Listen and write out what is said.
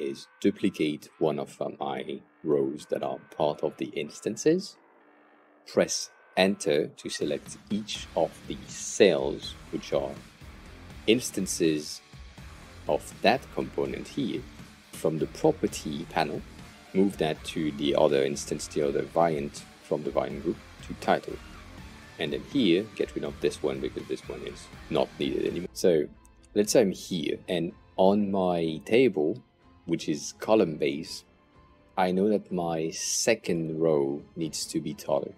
is duplicate one of my rows that are part of the instances, press Enter to select each of the cells which are instances of that component here. From the property panel, move that to the other instance, the other variant from the variant group, to title. And then here, get rid of this one because this one is not needed anymore. So let's say I'm here, and on my table, which is column based, I know that my second row needs to be taller.